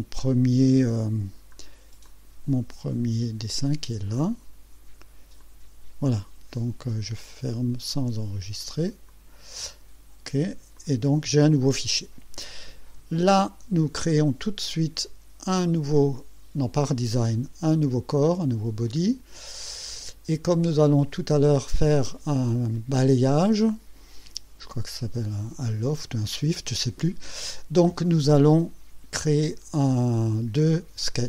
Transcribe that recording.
mon premier dessin qui est là. Voilà, donc je ferme sans enregistrer. Ok, et donc j'ai un nouveau fichier. Là, nous créons tout de suite un nouveau, non par design, un nouveau corps, un nouveau body. Et comme nous allons tout à l'heure faire un balayage, je crois que ça s'appelle un loft, un swift, je ne sais plus. Donc nous allons créer deux sketchs.